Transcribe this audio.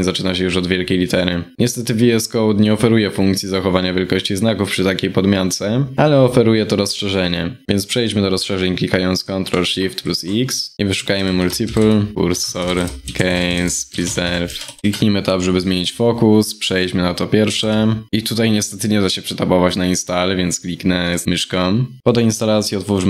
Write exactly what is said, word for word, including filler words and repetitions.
Zaczyna się już od wielkiej litery. Niestety V S Code nie oferuje funkcji zachowania wielkości znaków przy takiej podmiance, ale oferuje to rozszerzenie. Więc przejdźmy do rozszerzeń klikając Ctrl Shift plus X i wyszukajmy Multiple, Cursor, Case, Preserve. Kliknijmy tab, żeby zmienić fokus, przejdźmy na to pierwsze. I tutaj niestety nie da się przetabować na install, więc kliknę z myszką. Po tej instalacji otwórzmy